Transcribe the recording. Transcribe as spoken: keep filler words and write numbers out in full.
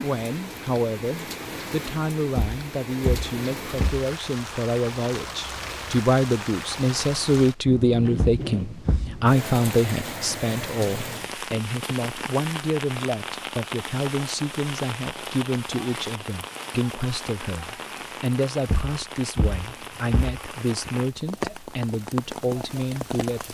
When, however, the time arrived that we were to make preparations for our voyage, to buy the goods necessary to the undertaking, I found they had spent all, and had not one dirham left of the thousand sequins I had given to each of them in quest of her. And as I passed this way, I met this merchant and the good old man who led